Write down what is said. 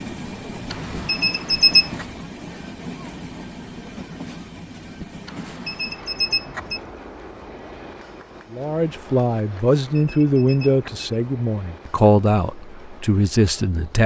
A large fly buzzed in through the window to say good morning. Called out to resist an attack.